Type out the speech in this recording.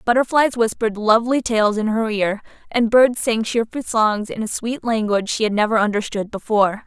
Butterflies whispered lovely tales in her ear, and birds sang cheerful songs in a sweet language she had never understood before.